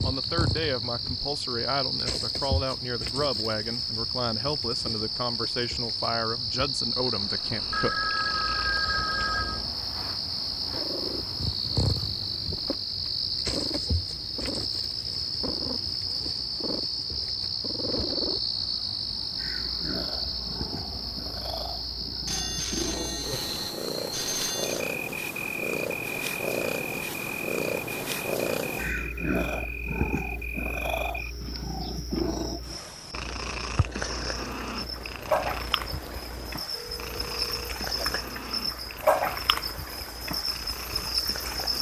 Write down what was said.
On the third day of my compulsory idleness, I crawled out near the grub wagon and reclined helpless under the conversational fire of Judson Odom, the camp cook.